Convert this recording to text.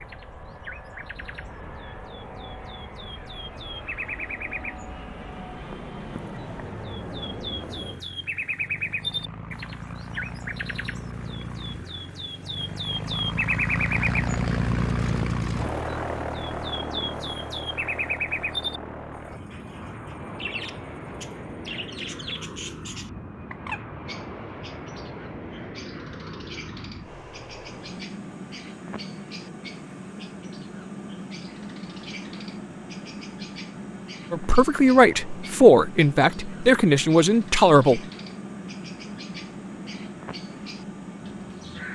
Perfectly right, for, in fact, their condition was intolerable.